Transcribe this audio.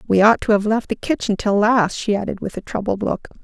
We ought to have left the kitchen till last," she added with a troubled look.